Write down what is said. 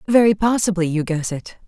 Very possibly, you guess it.